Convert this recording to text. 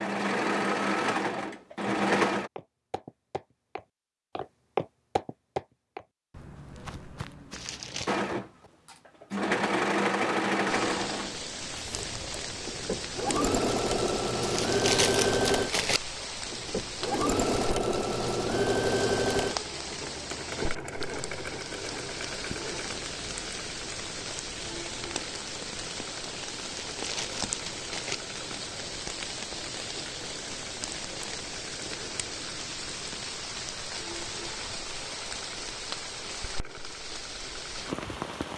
(no speech)